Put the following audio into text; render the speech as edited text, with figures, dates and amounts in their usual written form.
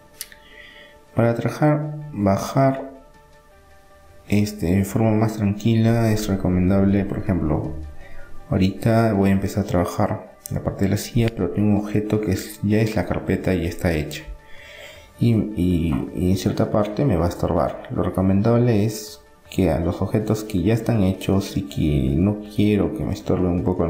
Para bajar de forma más tranquila es recomendable, por ejemplo, ahorita voy a empezar a trabajar la parte de la silla, pero tengo un objeto que ya es la carpeta y está hecha. Y en cierta parte me va a estorbar. Lo recomendable es que a los objetos que ya están hechos y que no quiero que me estorben un poco